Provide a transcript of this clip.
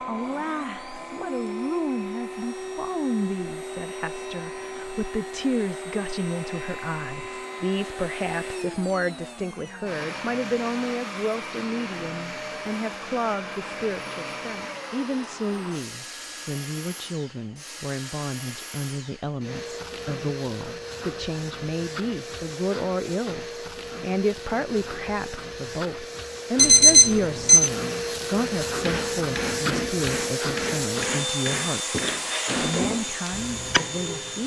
"Alas, what a ruin has befallen thee," said Hester, with the tears gushing into her eyes. These, perhaps, if more distinctly heard, might have been only a grosser medium, and have clogged the spiritual sense. Even so we, when we were children, were in bondage under the elements of the world. The change may be for good or ill, and if partly perhaps for both. And because ye are sons, God hath sent forth the Spirit of His Son into your hearts. Mankind, as they will see,